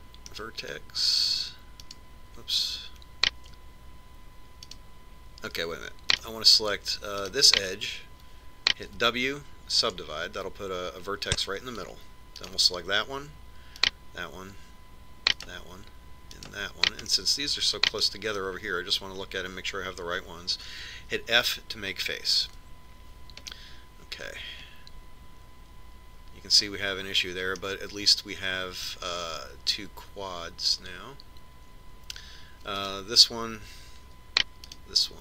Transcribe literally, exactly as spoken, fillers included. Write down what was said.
vertex. Oops. Okay, wait a minute. I want to select uh, this edge, hit W, subdivide. That'll put a, a vertex right in the middle. Then we'll select that one, that one, that one, and that one. And since these are so close together over here, I just want to look at it and make sure I have the right ones. Hit F to make face. Okay. You can see we have an issue there, but at least we have uh, two quads now. Uh, this one, this one,